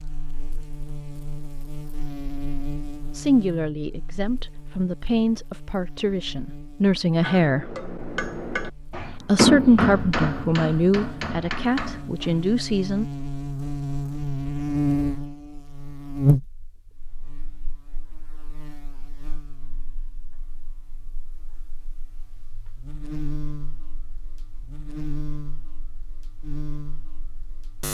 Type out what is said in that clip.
Singularly exempt from the pains of parturition. Nursing a hare. A certain carpenter whom I knew had a cat which in due season